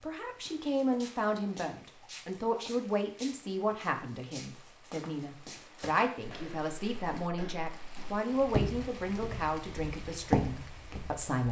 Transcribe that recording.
"Perhaps she came and found him burnt, and thought she would wait and see what happened to him," said Nina. "But I think you fell asleep that morning, Jack, while you were waiting for Brindle Cow to drink at the stream."